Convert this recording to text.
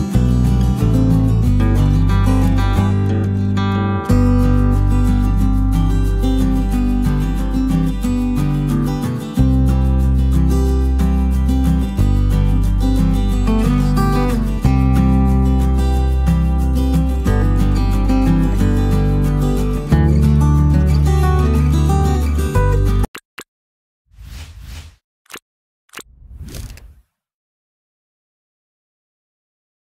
(no speech)